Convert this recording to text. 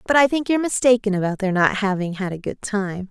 But I think you're mistaken about their not having had a good time.